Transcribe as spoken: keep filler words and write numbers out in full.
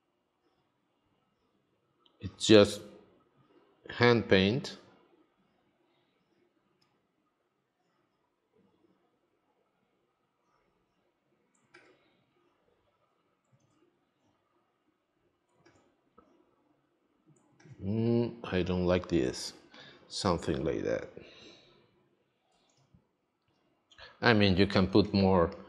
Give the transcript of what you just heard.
It's just hand paint. Mm, I don't like this. Something like that. I mean, you can put more